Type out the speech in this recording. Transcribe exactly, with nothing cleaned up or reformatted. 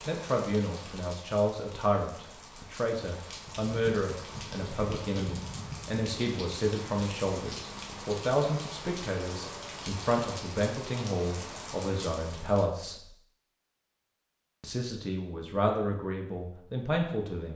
That tribunal pronounced Charles a tyrant, a traitor, a murderer, and a public enemy, and his head was severed from his shoulders, before thousands of spectators in front of the banqueting hall of his own palace. The necessity was rather agreeable than painful to them.